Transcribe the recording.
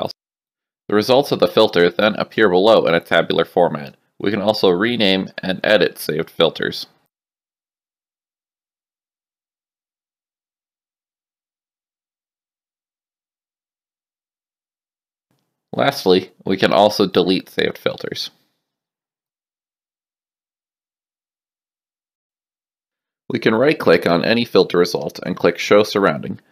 The results of the filter then appear below in a tabular format. We can also rename and edit saved filters. Lastly, we can also delete saved filters. We can right-click on any filter result and click Show Surrounding.